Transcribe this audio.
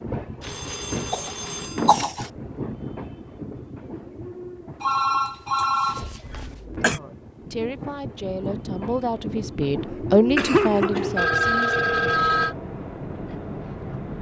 The terrified jailer tumbled out of his bed, only to find himself seized again.